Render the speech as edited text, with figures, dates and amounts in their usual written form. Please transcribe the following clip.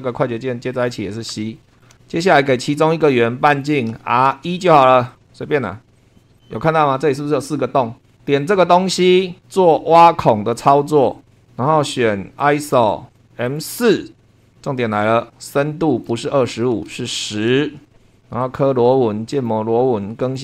这个快捷键接在一起也是 C。接下来给其中一个圆半径 R1 就好了，随便啦。有看到吗？这里是不是有4个洞？点这个东西做挖孔的操作，然后选 ISO M4。重点来了，深度不是25，是10。然后刻螺纹，建模螺纹更新。